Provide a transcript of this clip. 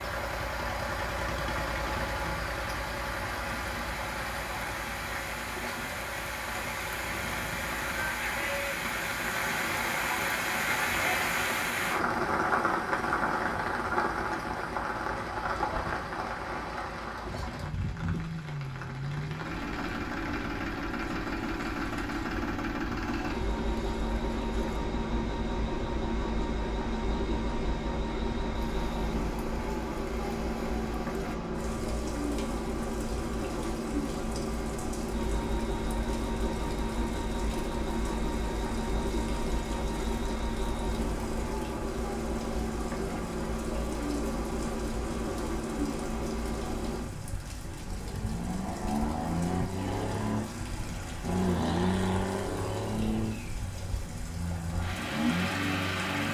(no speech)